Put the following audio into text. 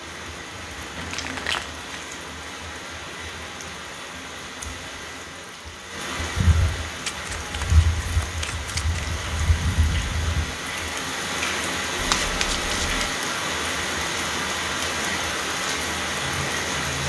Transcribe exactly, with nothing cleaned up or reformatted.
(no speech)